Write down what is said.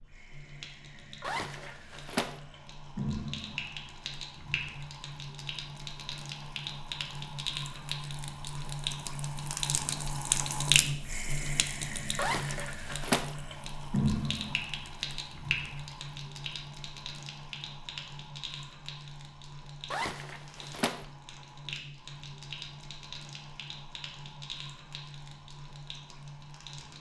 (no speech)